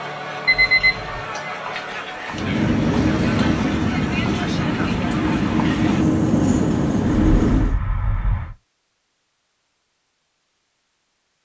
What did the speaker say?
(no speech)